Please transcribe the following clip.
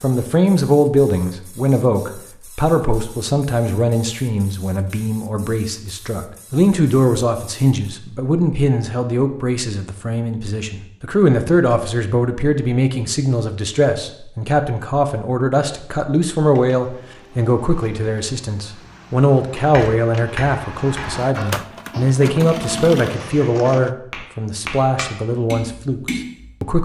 From the frames of old buildings, when of oak, powder post will sometimes run in streams when a beam or brace is struck. The lean-to door was off its hinges, but wooden pins held the oak braces of the frame in position. The crew in the third officer's boat appeared to be making signals of distress, and Captain Coffin ordered us to cut loose from our whale and go quickly to their assistance. One old cow whale and her calf were close beside me, and as they came up to spout I could feel the water from the splash of the little one's flukes.